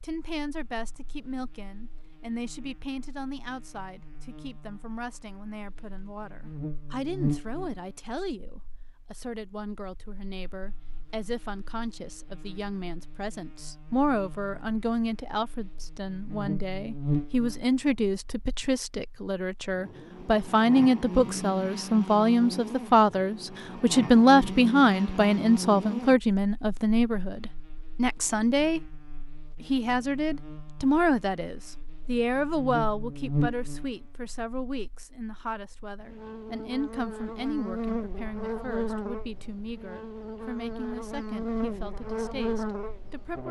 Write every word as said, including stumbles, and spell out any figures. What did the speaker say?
Tin pans are best to keep milk in, and they should be painted on the outside to keep them from rusting when they are put in water. "I didn't throw it, I tell you," asserted one girl to her neighbor, as if unconscious of the young man's presence. Moreover, on going into Alfredston one day, he was introduced to patristic literature by finding at the bookseller's some volumes of the Fathers which had been left behind by an insolvent clergyman of the neighborhood. "Next Sunday?" he hazarded. "Tomorrow, that is. The air of a well will keep butter sweet for several weeks in the hottest weather. An income from any work in preparing the first would be too meager. For making the second he felt a distaste. The